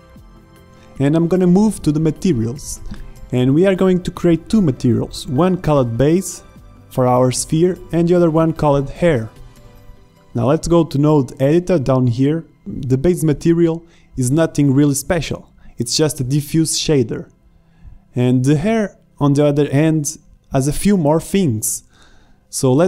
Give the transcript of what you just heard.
And I'm gonna move to the materials. And we are going to create two materials, one called base for our sphere and the other one called hair. Now let's go to node editor down here. The base material is nothing really special, it's just a diffuse shader. And the hair on the other hand has a few more things. So let's